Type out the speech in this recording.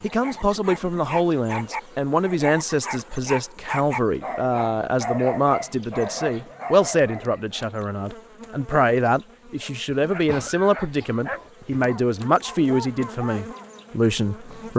He comes possibly from the Holy Land, and one of his ancestors possessed Calvary, as the Mortmarts did the Dead Sea. Well said, interrupted Chateau Renard. And pray that, if you should ever be in a similar predicament, he may do as much for you as he did for me. Lucian